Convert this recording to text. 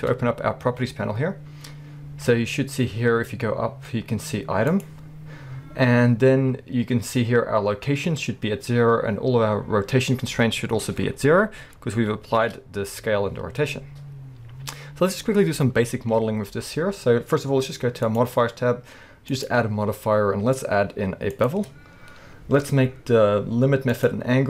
to open up our properties panel here. So you should see here, if you go up, you can see item. And then you can see here our locations should be at 0, and all of our rotation constraints should also be at 0 because we've applied the scale and the rotation. So let's just quickly do some basic modeling with this here. So first of all, let's just go to our modifiers tab, just add a modifier, and let's add in a bevel. Let's make the limit method an angle.